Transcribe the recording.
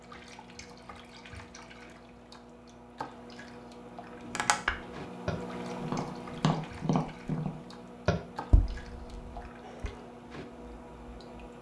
(no speech)